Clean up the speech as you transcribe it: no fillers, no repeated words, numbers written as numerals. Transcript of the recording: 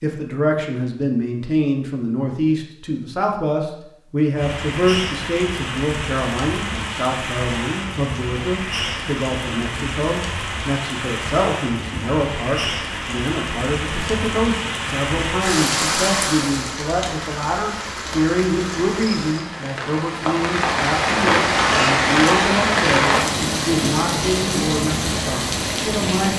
If the direction has been maintained from the northeast to the southwest, we have traversed the states of North Carolina, South Carolina, of Georgia, the Gulf of Mexico, Mexico itself in its narrow part, and a part of the Pacific Ocean. Several times successfully we select with the latter, steering with good reason that overcoming after year, and the open up there is not being more necessary.